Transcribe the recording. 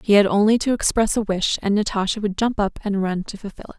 He had only to express a wish and Natasha would jump up and run to fulfill it.